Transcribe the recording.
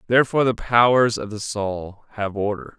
Therefore the powers of the soul have order.